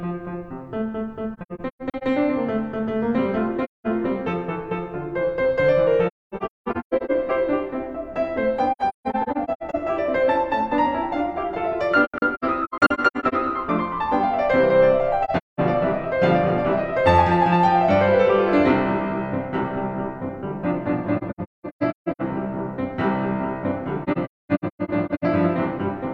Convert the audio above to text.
(no speech)